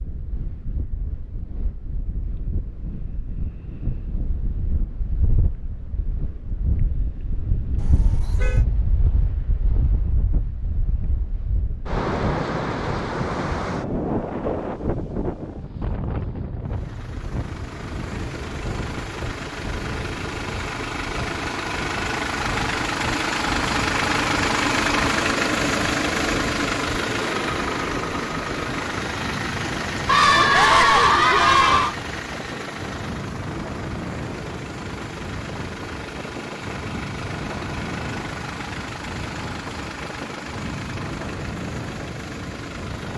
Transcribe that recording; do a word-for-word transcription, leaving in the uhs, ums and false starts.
(no speech)